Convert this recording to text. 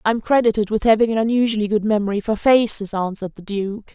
"I'm credited with having an unusually good memory for faces," answered the Duke.